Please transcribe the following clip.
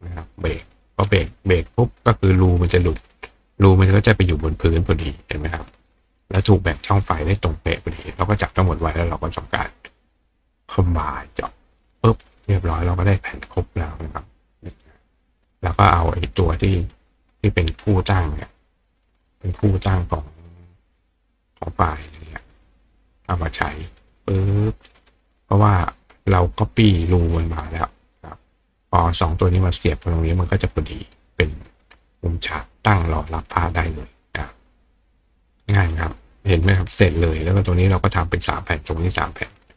นะครับเบรกพอเบรกปุ๊บก็คือรูมันจะหลุดรูมันก็จะไปอยู่บนพื้นพอดีเห็นไหมครับแล้วถูกแบ่งช่องไฟได้ตรงเป๊ะพอดีเราก็จับทั้งหมดไว้แล้วเราก็ทำการคอมไบน์เจาะปุ๊บเรียบร้อยเราก็ได้แผ่นครบแล้วนะครับแล้วก็เอาไอ้ตัวที่เป็นผู้ตั้งเนี่ยเป็นผู้ตั้งของไฟล์เนี่ยเอามาใช้ปุ๊บเพราะว่าเรา copy รูมันมาแล้วครับพอ2ตัวนี้มาเสียบตรงนี้มันก็จะพอดีเป็นมุมฉากตั้งรอรับผ้าได้เลยครับง่ายครับเห็นไหมครับเสร็จเลยแล้วก็ตัวนี้เราก็ทำเป็น3แผ่นตรงนี้3แผ่น